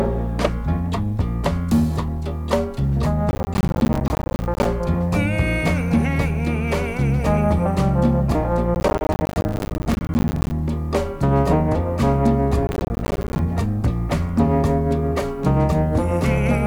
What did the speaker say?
(no speech)